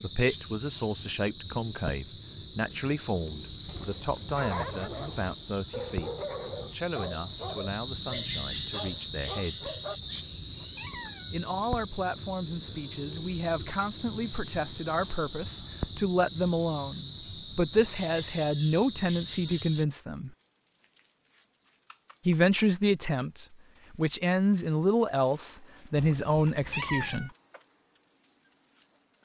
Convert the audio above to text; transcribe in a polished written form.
The pit was a saucer-shaped concave, naturally formed, with a top diameter of about 30 feet, shallow enough to allow the sunshine to reach their heads. In all our platforms and speeches, we have constantly protested our purpose to let them alone, but this has had no tendency to convince them. He ventures the attempt, which ends in little else than his own execution.